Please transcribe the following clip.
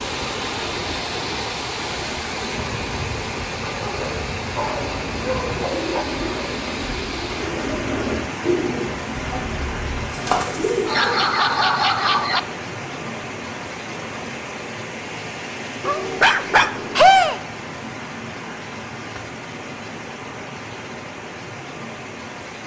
(no speech)